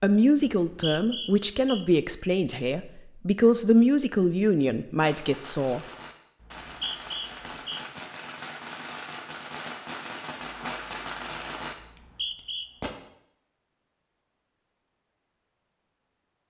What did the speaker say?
A musical term which cannot be explained here because the musical union might get sore.